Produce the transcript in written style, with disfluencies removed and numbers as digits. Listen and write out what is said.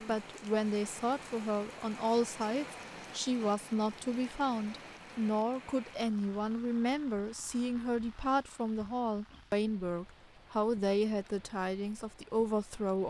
but when they sought for her on all sides, she was not to be found, nor could anyone remember seeing her depart from the hall. Wainburg, how they had the tidings of the overthrow